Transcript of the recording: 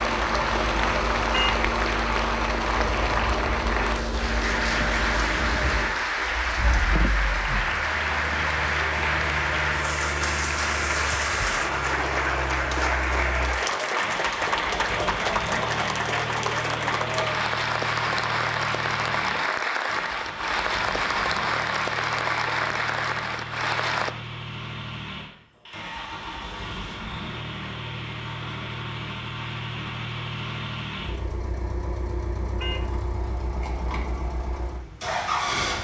(no speech)